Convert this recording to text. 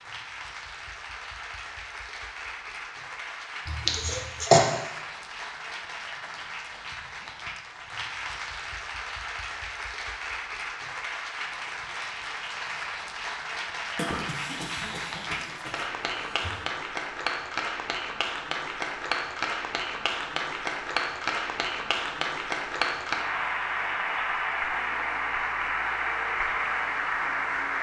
(no speech)